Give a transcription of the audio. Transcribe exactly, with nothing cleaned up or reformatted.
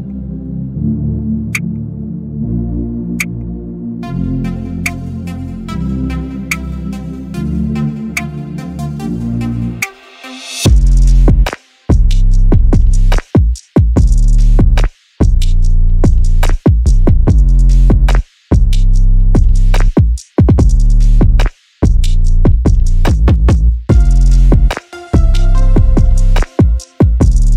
(no speech)